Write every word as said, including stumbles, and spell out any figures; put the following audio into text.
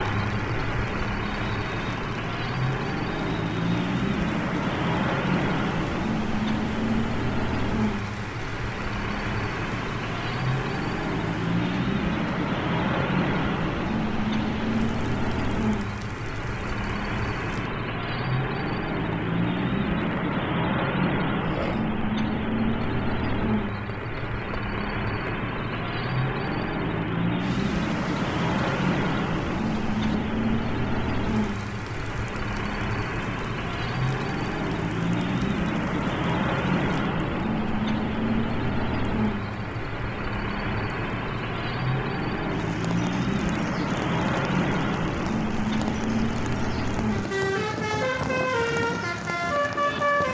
(no speech)